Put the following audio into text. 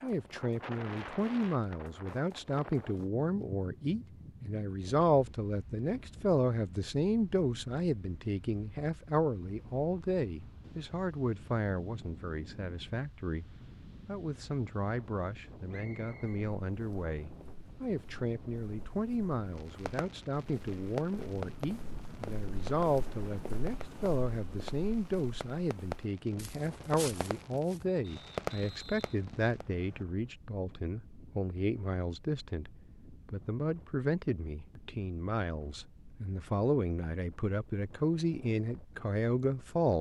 I have tramped nearly 20 miles without stopping to warm or eat, and I resolved to let the next fellow have the same dose I had been taking half-hourly all day. His hardwood fire wasn't very satisfactory, but with some dry brush, the men got the meal underway. I have tramped nearly 20 miles without stopping to warm or eat, and I resolved to let the next fellow have the same dose I had been taking half-hourly all day. I expected that day to reach Dalton, only 8 miles distant, but the mud prevented me. 13 miles, and the following night I put up at a cozy inn at Cuyahoga Falls.